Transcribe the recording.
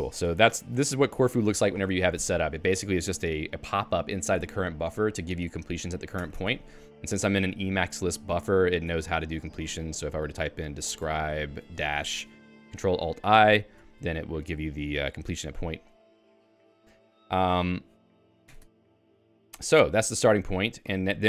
So this is what Corfu looks like whenever you have it set up. It basically is just a pop-up inside the current buffer to give you completions at the current point. And since I'm in an Emacs list buffer, it knows how to do completions. So if I were to type in describe dash Control-Alt-I, then it will give you the completion at point. So that's the starting point. And then